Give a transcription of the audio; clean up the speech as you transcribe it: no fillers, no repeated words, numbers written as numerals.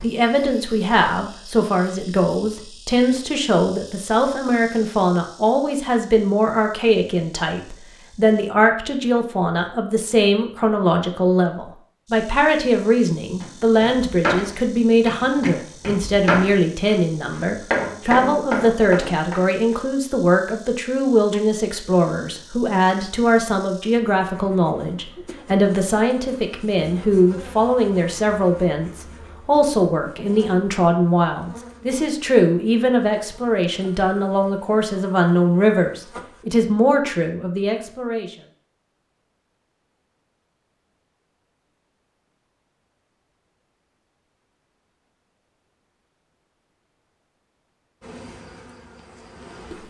The evidence we have, so far as it goes, tends to show that the South American fauna always has been more archaic in type than the arctogeal fauna of the same chronological level. By parity of reasoning, the land bridges could be made 100 instead of merely 10 in number. Travel of the third category includes the work of the true wilderness explorers who add to our sum of geographical knowledge, and of the scientific men who, following their several bents, also work in the untrodden wilds. This is true even of exploration done along the courses of unknown rivers. It is more true of the exploration